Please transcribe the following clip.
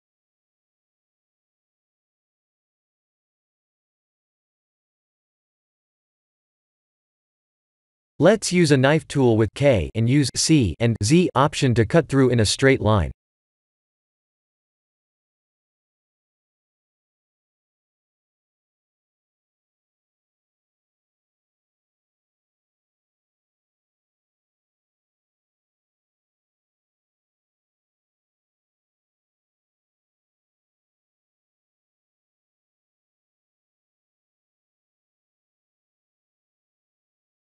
Let's use a knife tool with K and use C and Z option to cut through in a straight line.